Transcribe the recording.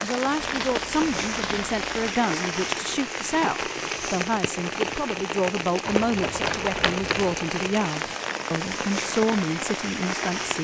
The last resort summons had been sent for a gun with which to shoot the sow, so Hyacinth would probably draw the bolt the moment such a weapon was brought into the yard, and saw me sitting in the front seat.